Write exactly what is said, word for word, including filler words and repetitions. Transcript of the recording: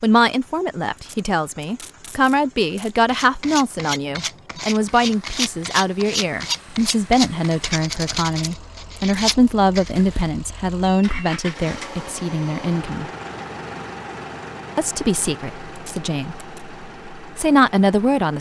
When my informant left, he tells me, Comrade B had got a half Nelson on you and was biting pieces out of your ear. Missus Bennet had no turn for economy, and her husband's love of independence had alone prevented their exceeding their income. "That's to be secret," said Jane. "Say not another word on the